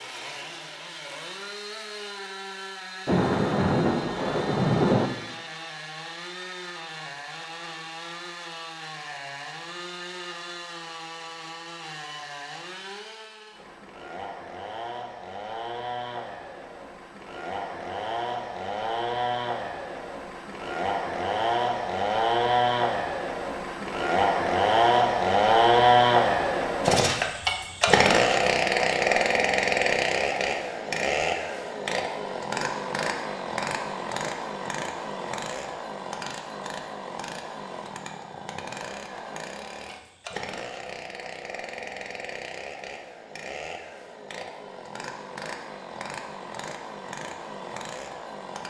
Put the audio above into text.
(no speech)